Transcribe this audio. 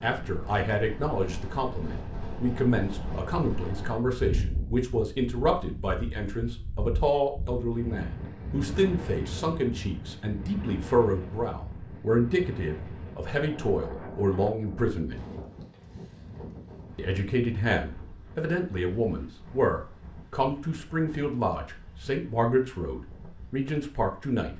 After I had acknowledged the compliment, we commenced a commonplace conversation, which was interrupted by the entrance of a tall, elderly man, whose thin face, sunken cheeks, and deeply furrowed brow were indicative of heavy toil or long imprisonment. The educated hand, evidently a woman's, were "Come to Springfield Lodge, St. Margaret's Road, Regent's Park tonight.